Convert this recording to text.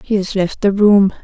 He has left the room.